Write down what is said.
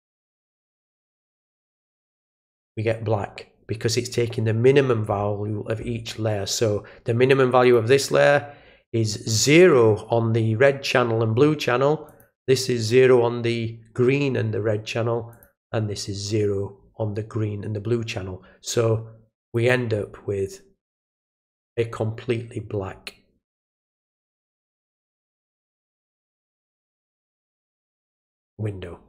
we get black, because it's taking the minimum value of each layer. So the minimum value of this layer is 0 on the red channel and blue channel. This is 0 on the green and the red channel, and this is 0 on the green and the blue channel. So we end up with a completely black. Window.